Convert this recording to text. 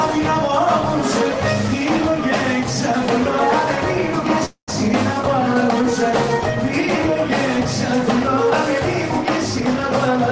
(no speech)